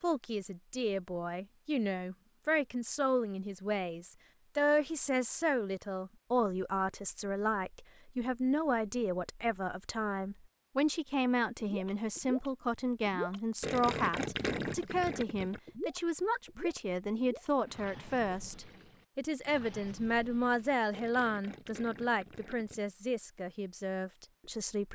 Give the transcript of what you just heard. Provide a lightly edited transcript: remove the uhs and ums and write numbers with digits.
Porky is a dear boy, you know, very consoling in his ways, though he says so little. All you artists are alike. You have no idea whatever of time." When she came out to him in her simple cotton gown and straw hat, it occurred to him that she was much prettier than he had thought her at first. "It is evident Mademoiselle Hélène does not like the Princess Ziska," he observed, consciously